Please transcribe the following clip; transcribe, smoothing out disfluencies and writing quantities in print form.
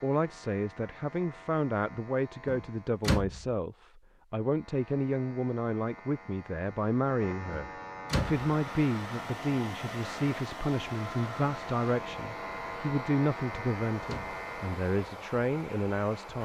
All I'd say is that having found out the way to go to the devil myself, I won't take any young woman I like with me there by marrying her. If it might be that the Dean should receive his punishment in that direction, he would do nothing to prevent it. And there is a train in an hour's time.